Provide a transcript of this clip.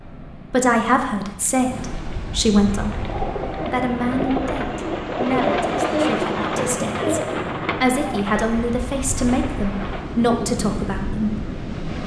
But I have heard it said, she went on, that a man in debt never tells the truth about his debts, as if he had only the face to make them, not to talk about them.